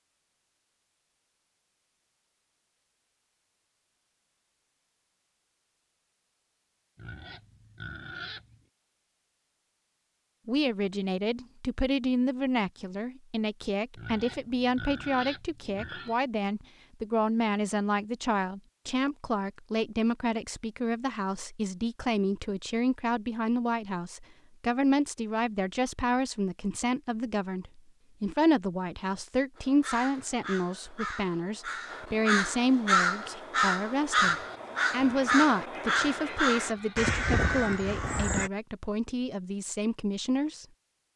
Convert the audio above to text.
We originated, to put it in the vernacular, in a kick, and if it be unpatriotic to kick, why then, the grown man is unlike the child. Champ Clark, late Democratic Speaker of the House, is declaiming to a cheering crowd behind the White House, "Governments derive their just powers from the consent of the governed." In front of the White House, 13 silent sentinels with banners bearing the same words are arrested. And was not the Chief of Police of the District of Columbia a direct appointee of these same commissioners?